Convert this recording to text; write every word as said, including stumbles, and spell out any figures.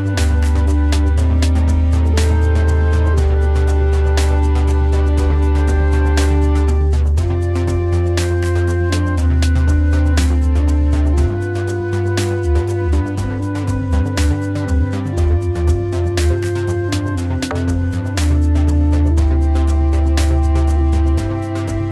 (no speech)